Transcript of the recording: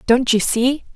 Don't you see?